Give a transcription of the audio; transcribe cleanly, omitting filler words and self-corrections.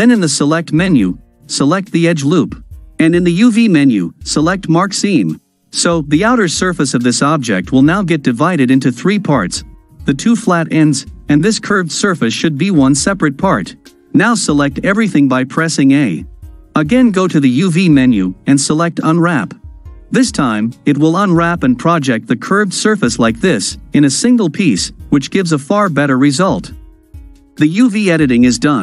Then in the Select menu, select the edge loop. And in the UV menu, select Mark Seam. So, the outer surface of this object will now get divided into 3 parts. The 2 flat ends, and this curved surface should be one separate part. Now select everything by pressing A. Again go to the UV menu and select Unwrap. This time, it will unwrap and project the curved surface like this, in a single piece, which gives a far better result. The UV editing is done.